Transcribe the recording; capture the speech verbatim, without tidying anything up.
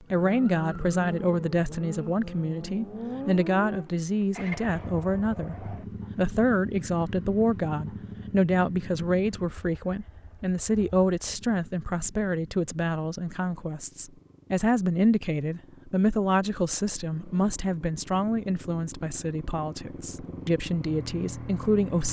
A rain god presided over the destinies of one community, and a god of disease and death over another. The third exalted the war god, no doubt because raids were frequent, and the city owed its strength and prosperity to its battles and conquests. As has been indicated, the mythological system must have been strongly influenced by city politics. Egyptian deities, including Osiris,